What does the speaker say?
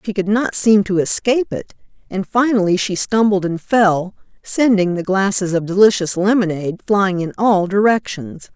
She could not seem to escape it, and finally she stumbled and fell, sending the glasses of delicious lemonade flying in all directions.